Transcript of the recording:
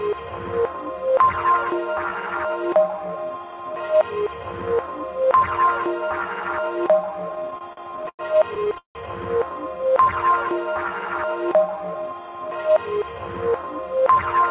(no speech)